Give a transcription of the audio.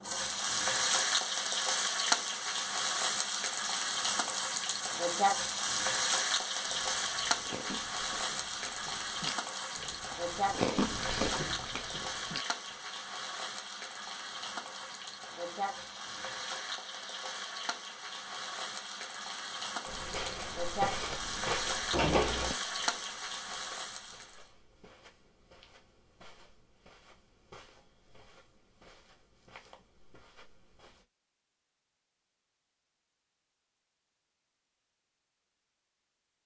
(no speech)